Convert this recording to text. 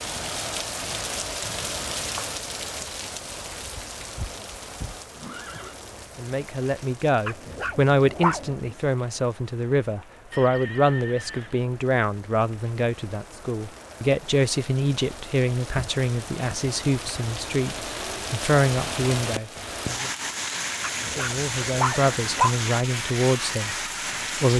and make her let me go, when I would instantly throw myself into the river, for I would run the risk of being drowned rather than go to that school. Forget Joseph in Egypt hearing the pattering of the ass's hoofs in the street, and throwing up the window, seeing all his own brothers coming riding towards him, or